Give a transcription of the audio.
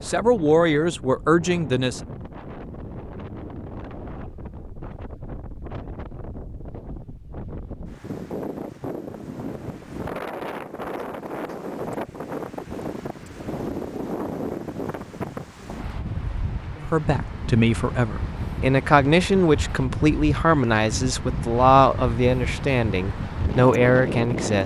Several warriors were urging the necessity her back to me forever. In a cognition which completely harmonizes with the law of the understanding, no error can exist.